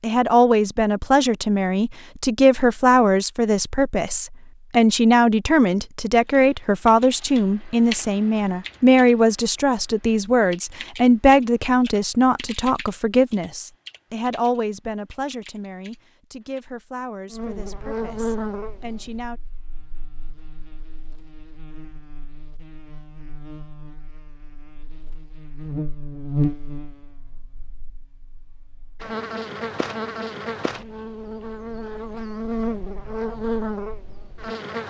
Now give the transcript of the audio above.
It had always been a pleasure to Mary to give her flowers for this purpose, and she now determined to decorate her father's tomb in the same manner. Mary was distressed at these words, and begged the Countess not to talk of forgiveness. It had always been a pleasure to Mary to give her flowers for this purpose, and she now